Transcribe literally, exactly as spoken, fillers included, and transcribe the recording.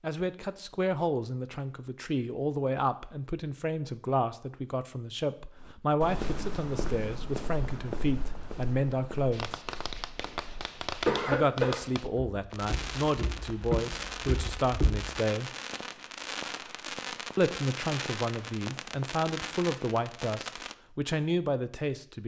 as we had cut square holes in the trunk of the tree all the way up and put in frames of glass that we got from the ship, my wife would sit on the stairs with Frank at her feet and mend our clothes. I got no sleep all that night, nor did the two boys, who were to start the next day. I looked in the trunk of one of these and found it full of the white dust, which I knew by the taste to be